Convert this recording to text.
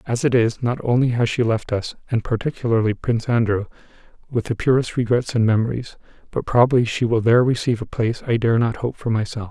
As it is, not only has she left us, and particularly Prince Andrew, with the purest regrets and memories, but probably she will there receive a place I dare not hope for myself.